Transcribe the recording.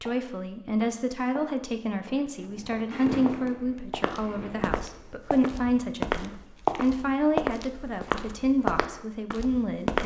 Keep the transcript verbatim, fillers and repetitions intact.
joyfully, and as the title had taken our fancy, we started hunting for a blue pitcher all over the house, but couldn't find such a thing, and finally had to put up with a tin box with a wooden lid